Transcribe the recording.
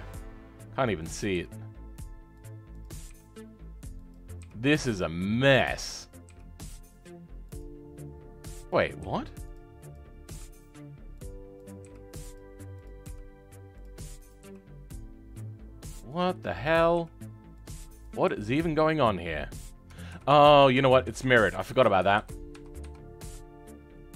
Can't even see it. This is a mess. Wait, what? What the hell? What is even going on here? Oh, you know what? It's mirrored. I forgot about that.